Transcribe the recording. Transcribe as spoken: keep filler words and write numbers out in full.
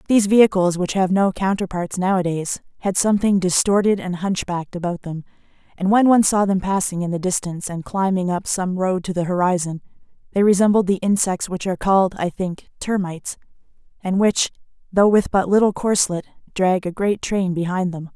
These vehicles, which have no counterparts nowadays, had something distorted and hunchbacked about them, and when one saw them passing in the distance and climbing up some road to the horizon, they resembled the insects which are called, I think, termites, and which, though with but little corslet, drag a great train behind them.